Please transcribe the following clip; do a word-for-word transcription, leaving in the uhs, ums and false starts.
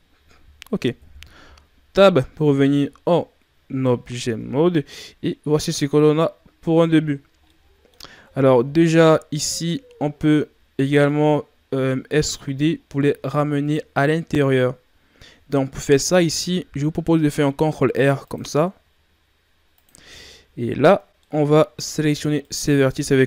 Ok. Tab pour revenir en objet mode. Et voici ce que l'on a pour un début. Alors déjà ici, on peut également euh, extruder pour les ramener à l'intérieur. Donc pour faire ça ici, je vous propose de faire un contrôle R comme ça. Et là, on va sélectionner ces vertices avec